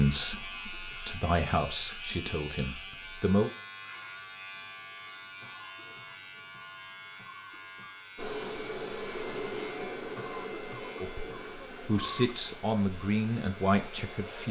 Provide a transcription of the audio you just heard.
to thy house, she told him. The mole who sit on the green and white checkered field